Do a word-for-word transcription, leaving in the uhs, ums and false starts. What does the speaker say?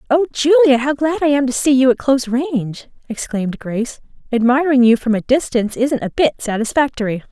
"Oh, Julia, how glad I am to see you at close range!" exclaimed Grace. "Admiring you from a distance isn't a bit satisfactory."